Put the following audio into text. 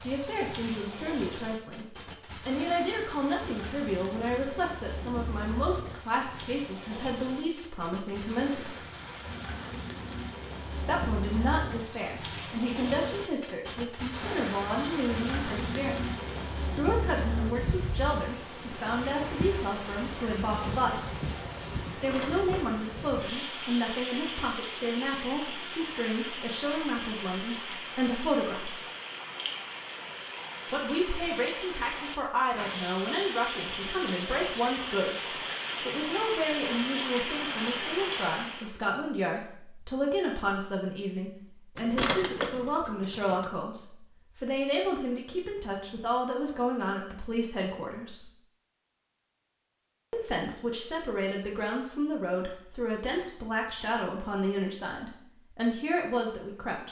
The affair seems absurdly trifling, and yet I dare call nothing trivial when I reflect that some of my most classed cases have had the least promising commencement. Beppo did not despair, and he conducted his search with considerable ingenuity and perseverance. Through a cousin who works with Gelder, he found out the retail firms who had bought the busts. There was no name on his clothing, and nothing in his pockets save an apple, some string, a shilling map of London, and a photograph. What we pay rates and taxes for I don't know, when any ruffian can come in and break one's goods. It was no very unusual thing for Mr. Lestrade, of Scotland Yard, to look in upon us of an evening, and his visits were welcome to Sherlock Holmes, for they enabled him to keep in touch with all that was going on at the police headquarters. The fence which separated the grounds from the road threw a dense black shadow upon the inner side, and here it was that we crouched.